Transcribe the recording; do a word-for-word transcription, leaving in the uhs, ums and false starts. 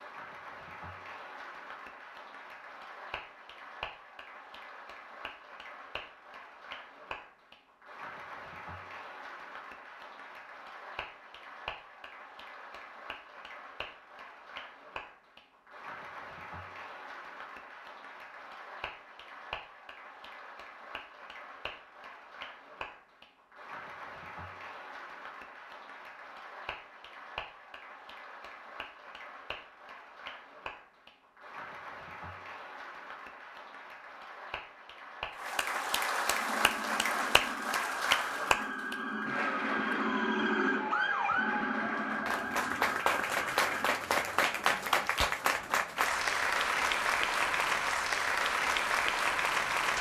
(no speech)